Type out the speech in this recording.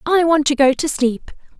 I want to go to sleep.